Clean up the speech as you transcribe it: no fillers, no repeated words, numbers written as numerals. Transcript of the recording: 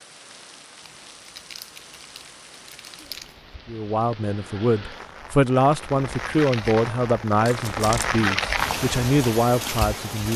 We were wild men of the wood, for at last one of the crew on board held up knives and glass beads, which I knew the wild tribes had been using